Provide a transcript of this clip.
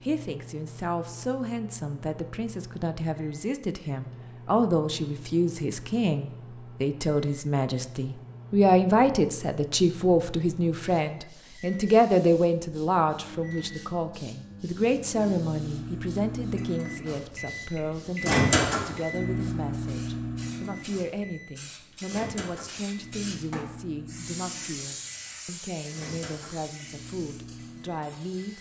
He thinks himself so handsome that the princess could not have resisted him, although she refused his king," they told his Majesty. "We are invited," said the Chief Wolf to his new friend, and together they went to the lodge from which the call came. With great ceremony he presented the king's gifts of pearls and diamonds together with his message: "Do not fear anything. No matter what strange things you may see, do not fear." And came and made them presents of food, dried meat,